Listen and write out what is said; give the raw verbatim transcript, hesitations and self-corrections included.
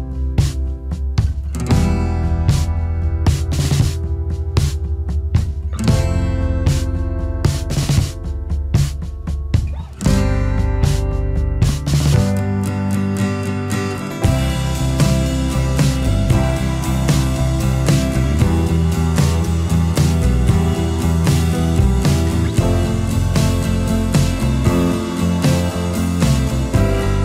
(no speech)